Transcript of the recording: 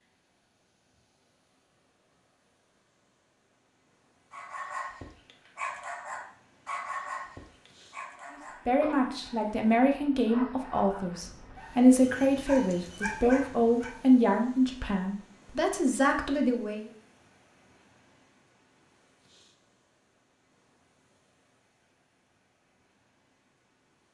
Very much like the American Game of Authors, and is a great favorite with both old and young in Japan. That's exactly the way.